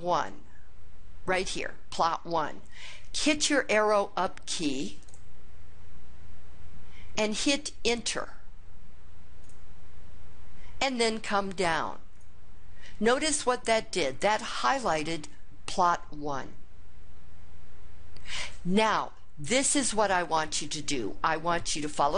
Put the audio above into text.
1, right here, plot 1. Hit your arrow up key and hit enter, and then come down. Notice what that did. That highlighted plot 1. Now, this is what I want you to do. I want you to follow